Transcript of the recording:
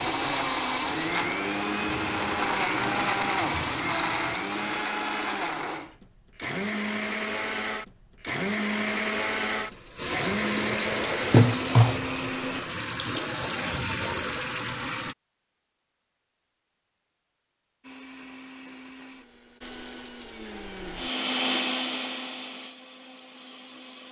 (no speech)